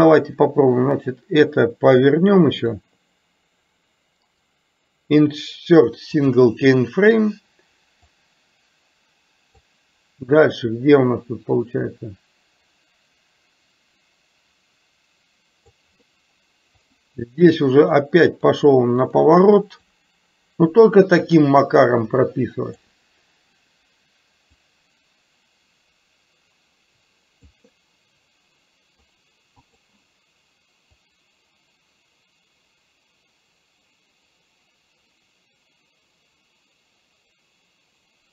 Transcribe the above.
Давайте попробуем, значит, это повернем еще. Insert single chain frame. Дальше, где у нас тут получается? Здесь уже опять пошел он на поворот. Но только таким макаром прописывать.